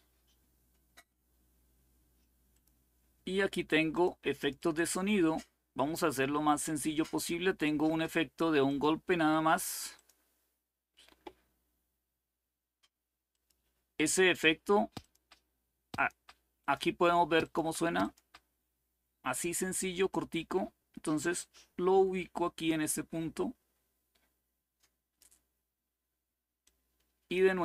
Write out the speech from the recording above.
Y aquí tengo efectos de sonido. Vamos a hacer lo más sencillo posible. Tengo un efecto de un golpe nada más. Ese efecto, aquí podemos ver cómo suena. Así sencillo, cortico. Entonces lo ubico aquí en este punto. Y de nuevo.